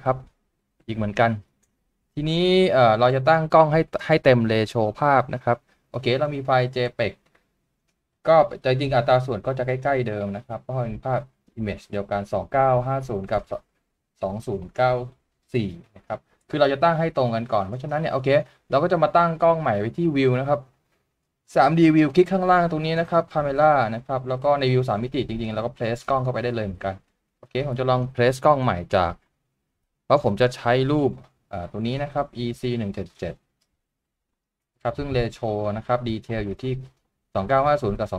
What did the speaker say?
ครับอีกเหมือนกันทีนี้เราจะตั้งกล้องให้เต็มเรโชภาพนะครับโอเคเรามีไฟล์ JPEG ก็จริงอัตราส่วนก็จะใกล้ๆเดิมนะครับเพราะเป็นภาพ image เดียวกัน2950กับ2094นะครับคือเราจะตั้งให้ตรงกันก่อนเพราะฉะนั้นเนี่ยโอเคเราก็จะมาตั้งกล้องใหม่ไว้ที่วิวนะครับ 3D view คลิกข้างล่างตรงนี้นะครับ camera นะครับแล้วก็ในวิว3มิติจริงๆแล้วก็ place กล้องเข้าไปได้เลยเหมือนกันโอเคผมจะลอง place กล้องใหม่จากเพราะผมจะใช้รูปตัวนี้นะครับ EC 177ครับซึ่งเรโชนะครับดีเทลอยู่ที่2950กับ